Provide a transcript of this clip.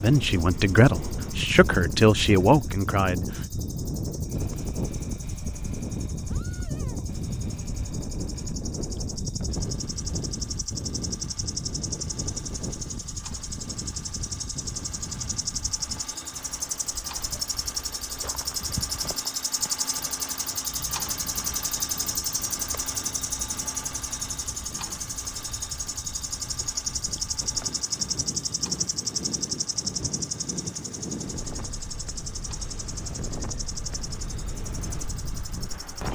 Then she went to Gretel, shook her till she awoke, and cried,